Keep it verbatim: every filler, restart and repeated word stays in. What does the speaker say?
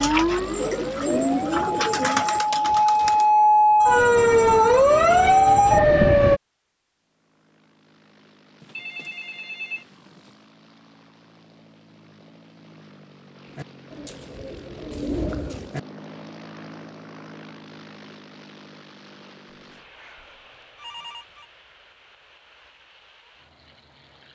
(no speech)